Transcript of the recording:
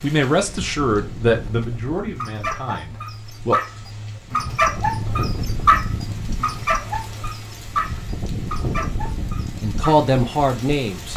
We may rest assured that the majority of mankind will... And called them hard names.